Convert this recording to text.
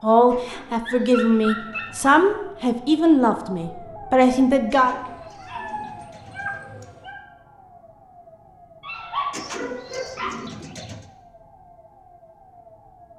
All have forgiven me. Some have even loved me. But I think that God...